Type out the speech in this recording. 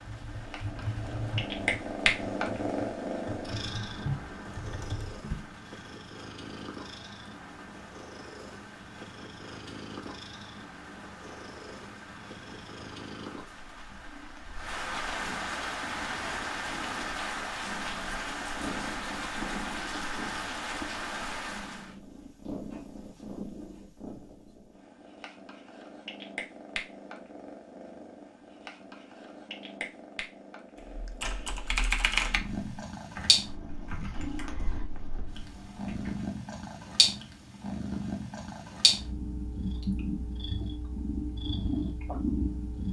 (no speech)